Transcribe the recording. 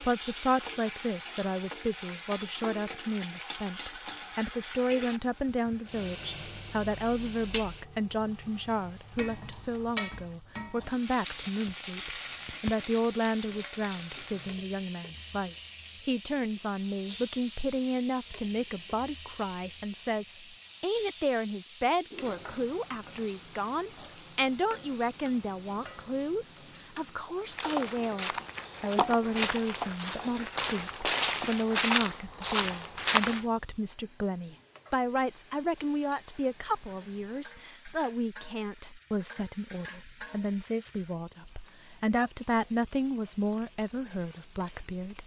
'Twas with thoughts like this that I was busy while the short afternoon was spent, and the story went up and down the village how that Elzevir Block and John Trenchard, who left so long ago, were come back to Moonfleet, and that the old lander was drowned saving the young man's life. He turns on me, looking pity enough to make a body cry, and says, "Ain't it there in his bed for a clue after he's gone? And don't you reckon they'll want clues? Of course they will." I was already dozing, but not asleep, when there was a knock at the door, and in walked Mr. Glennie. "By rights I reckon we ought to be a couple of years, but we can't," was set in order, and then safely walled up, and after that nothing was more ever heard of Blackbeard.